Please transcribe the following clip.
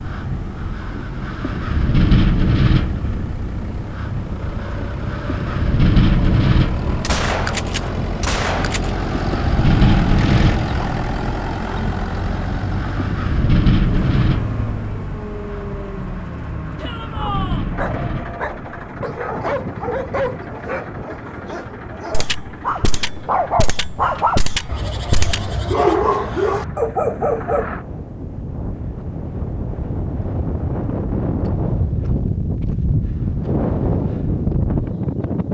(no speech)